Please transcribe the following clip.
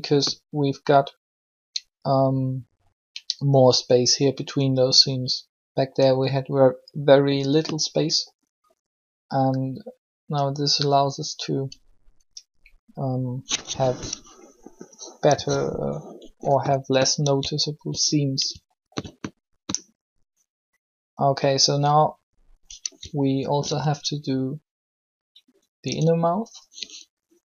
because we've got more space here between those seams. Back there we had very little space, and now this allows us to have better or have less noticeable seams. Okay, so now we also have to do the inner mouth.